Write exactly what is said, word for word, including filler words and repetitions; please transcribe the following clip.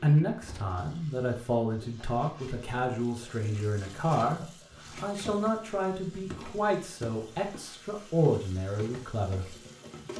And next time that I fall into talk with a casual stranger in a car, I shall not try to be quite so extraordinarily clever.